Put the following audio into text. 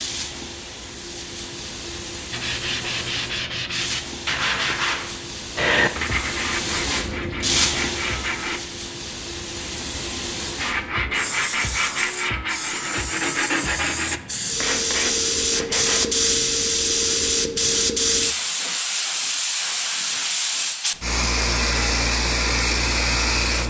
(no speech)